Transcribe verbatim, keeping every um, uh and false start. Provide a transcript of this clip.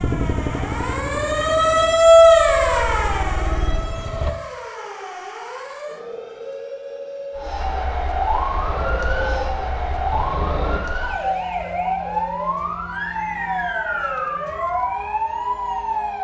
(no speech)